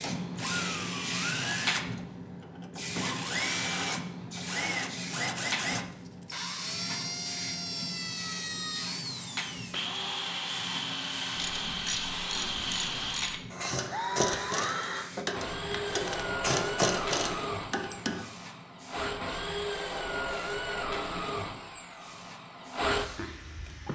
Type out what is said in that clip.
(no speech)